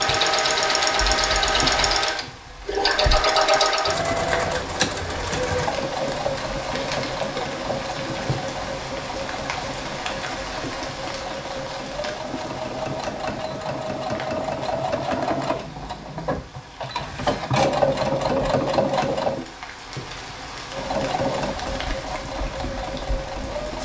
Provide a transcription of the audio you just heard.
(no speech)